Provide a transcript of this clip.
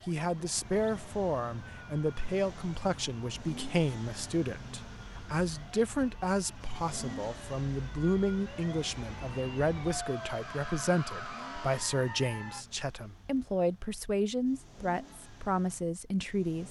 He had the spare form and the pale complexion which became a student. As different as possible from the blooming Englishman of the red-whiskered type represented by Sir James Chetham. Employed persuasions, threats, promises, entreaties,